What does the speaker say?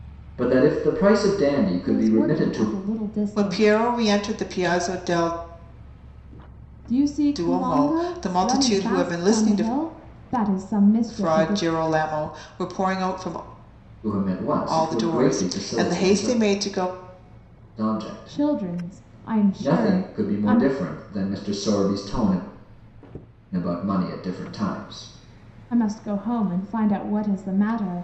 but that if the price of dandy could be remitted to... With Piero, we entered the Piazza del Duomo. The multitude who have been listening to Fra Girolamo were pouring out from all the doors, and the haste they made to go... Children's, I'm sure. Nothing could be more different than Mr. Sowerby's tone about money at different times. I must go home and find out what is the matter.